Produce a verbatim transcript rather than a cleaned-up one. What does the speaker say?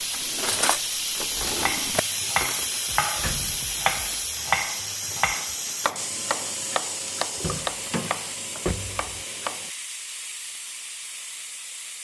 (no speech)